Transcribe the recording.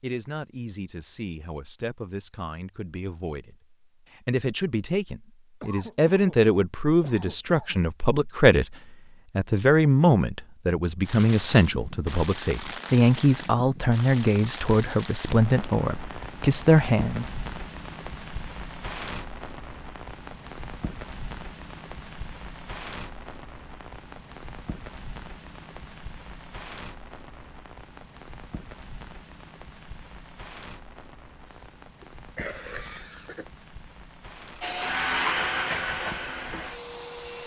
It is not easy to see how a step of this kind could be avoided. And if it should be taken, it is evident that it would prove the destruction of public credit at the very moment that it was becoming essential to the public safety. The Yankees all turned their gaze toward her resplendent orb, kissed their hands,